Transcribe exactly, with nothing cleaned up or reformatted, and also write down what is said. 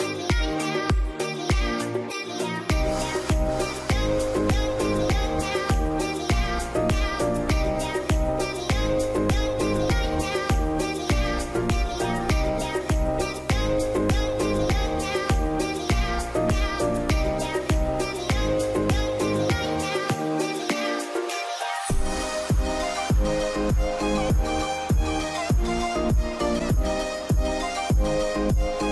(no speech)